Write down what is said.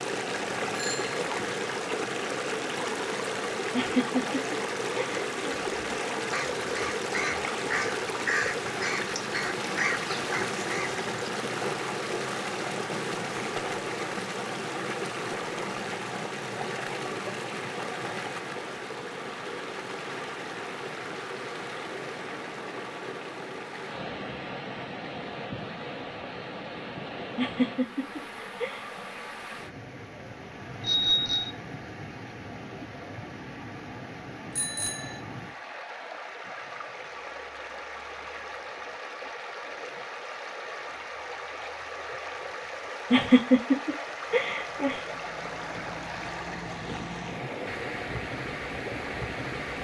(no speech)